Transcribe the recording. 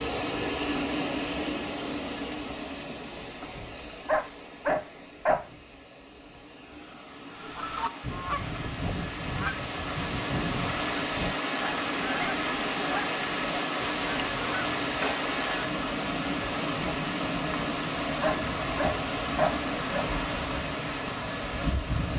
(no speech)